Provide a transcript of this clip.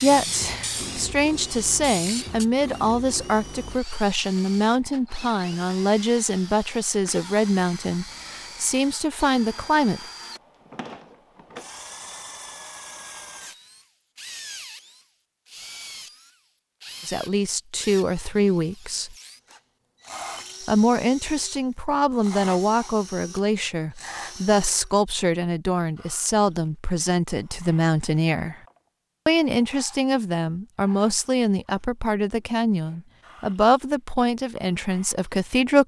Yet, strange to say, amid all this Arctic repression, the mountain pine on ledges and buttresses of Red Mountain seems to find the climate at least 2 or 3 weeks. A more interesting problem than a walk over a glacier, thus sculptured and adorned, is seldom presented to the mountaineer. The and interesting of them are mostly in the upper part of the canyon, above the point of entrance of Cathedral